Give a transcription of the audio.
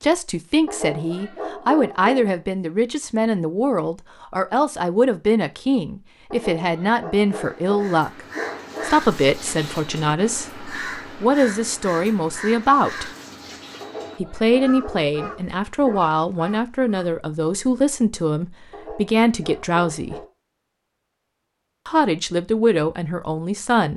"Just to think," said he, "I would either have been the richest man in the world, or else I would have been a king, if it had not been for ill luck." "Stop a bit," said Fortunatus. "What is this story mostly about?" He played, and after a while, one after another of those who listened to him began to get drowsy. In a cottage lived a widow and her only son.